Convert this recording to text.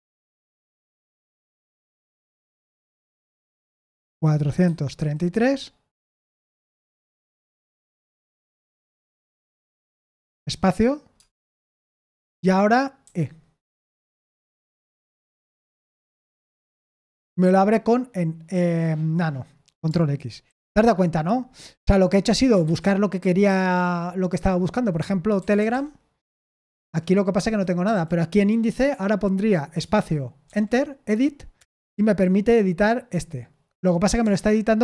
433, espacio, y ahora me lo abre con nano, control X. ¿Te has dado cuenta, no? O sea, lo que he hecho ha sido buscar lo que quería, lo que estaba buscando. Por ejemplo, Telegram. Aquí lo que pasa es que no tengo nada, pero aquí en índice ahora pondría espacio, enter, edit, y me permite editar este. Lo que pasa es que me lo está editando